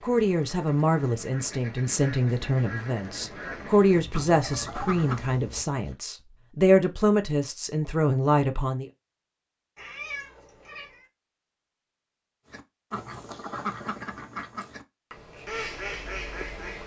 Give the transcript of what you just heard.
Courtiers have a marvelous instinct in scenting the turn of events. Courtiers possess a supreme kind of science. They are diplomatists in throwing light upon the